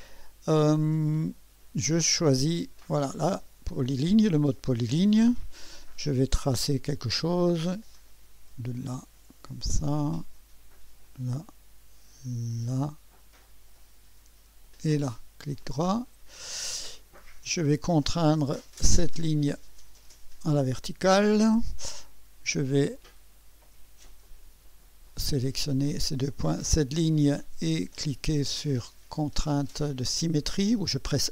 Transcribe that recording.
Je choisis, voilà, là, polyligne, le mode polyligne. Je vais tracer quelque chose de là, comme ça, là, là et là. Clic droit. Je vais contraindre cette ligne à la verticale. Je vais sélectionner ces deux points, cette ligne, et cliquer sur contrainte de symétrie, où je presse